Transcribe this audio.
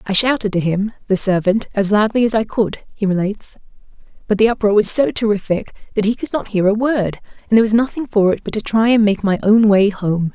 I shouted to him, the servant, as loudly as I could, he relates. But the uproar was so terrific that he could not hear a word, and there was nothing for it but to try and make my own way home.